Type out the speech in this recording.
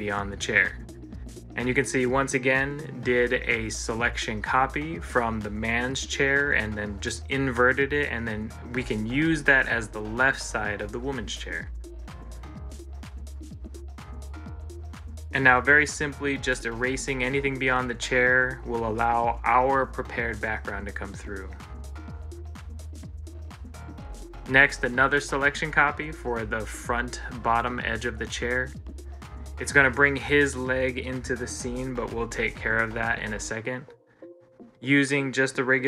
on the chair. And you can see once again did a selection copy from the man's chair and then just inverted it, and then we can use that as the left side of the woman's chair. And now very simply just erasing anything beyond the chair will allow our prepared background to come through. Next, another selection copy for the front bottom edge of the chair. It's going to bring his leg into the scene, but we'll take care of that in a second. Using just a regular